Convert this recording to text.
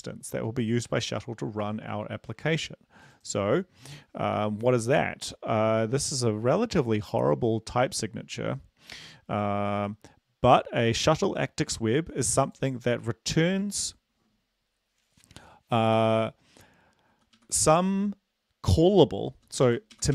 instance that will be used by Shuttle to run our application. So what is that? This is a relatively horrible type signature, but a Shuttle Actix web is something that returns some callable. So to